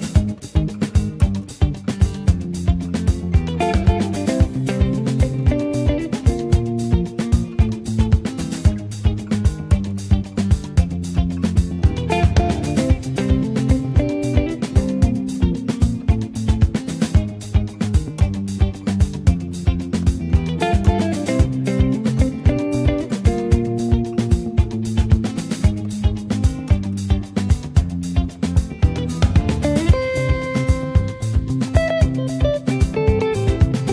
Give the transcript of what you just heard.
(no speech)